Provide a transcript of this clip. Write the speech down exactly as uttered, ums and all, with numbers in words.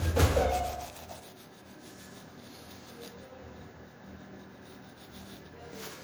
(no speech)